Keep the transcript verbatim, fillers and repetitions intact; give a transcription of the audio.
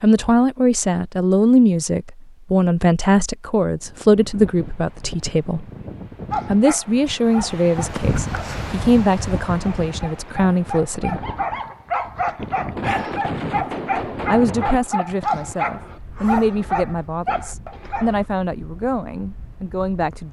From the twilight where he sat, a lonely music, borne on fantastic chords, floated to the group about the tea table. On this reassuring survey of his case, he came back to the contemplation of its crowning felicity. I was depressed and adrift myself, and you made me forget my bothers. And then I found out you were going, and going back to